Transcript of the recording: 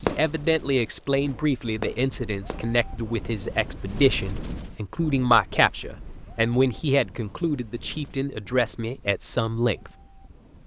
He evidently explained briefly the incidents connected with his expedition, including my capture, and when he had concluded the chieftain addressed me at some length.